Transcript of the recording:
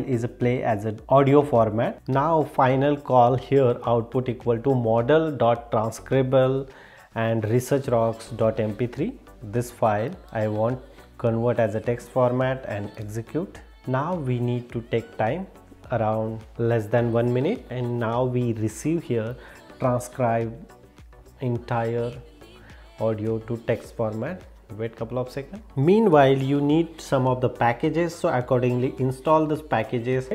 is a play as an audio format. Now final call here output equal to model.transcribable and researchrox.mp3. This file I want convert as a text format and execute. Now we need to take time around less than 1 minute, and now we receive here transcribe entire audio to text format. Wait couple of seconds. Meanwhile you need some of the packages, so accordingly install these packages.